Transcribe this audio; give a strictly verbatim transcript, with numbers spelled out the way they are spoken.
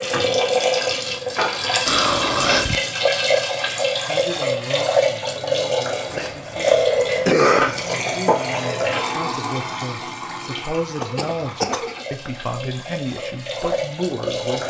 Having a rough and terrible pregnancy is easy and accessible to supposed biology. They find an any issue, but more with